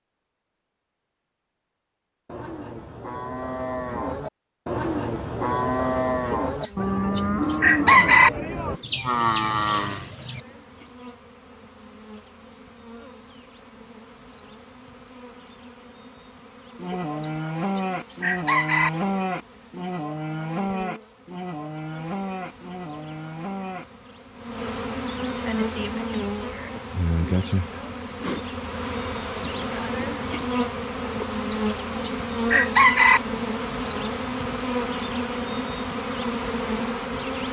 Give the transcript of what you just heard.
Trying to see if I can see her. Gotcha.